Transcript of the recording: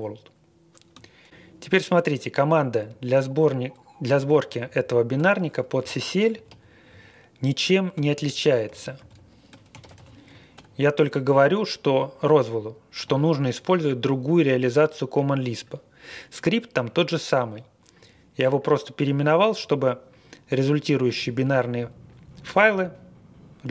World. Теперь смотрите, команда для сборки этого бинарника под CCL ничем не отличается. Я только говорю, что Roswell, что нужно использовать другую реализацию Common Lisp. Скрипт там тот же самый. Я его просто переименовал, чтобы результирующие бинарные файлы